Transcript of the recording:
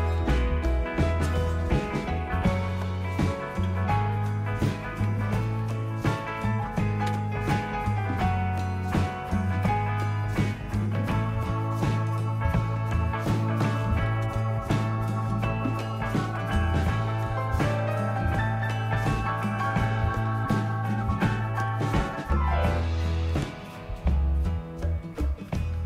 (no speech)